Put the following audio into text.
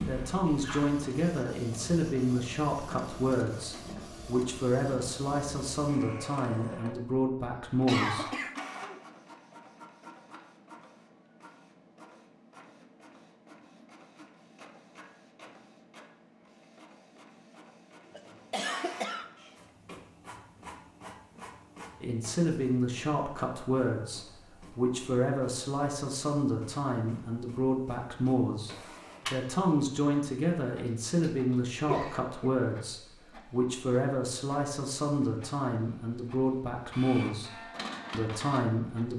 Their tongues join together in syllabing the sharp-cut words, which forever slice asunder time and the broad-backed moors. In syllabing the sharp-cut words, which forever slice asunder time and the broad-backed moors. Their tongues join together in syllabing the sharp-cut words, which forever slice asunder time and the broad-backed moors. The time and the